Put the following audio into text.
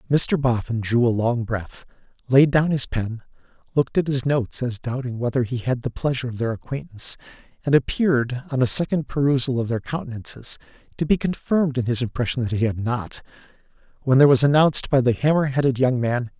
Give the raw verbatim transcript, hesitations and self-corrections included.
Mister Boffin drew a long breath, laid down his pen, looked at his notes as doubting whether he had the pleasure of their acquaintance, and appeared, on a second perusal of their countenances, to be confirmed in his impression that he had not. When there was announced by the hammer-headed young man,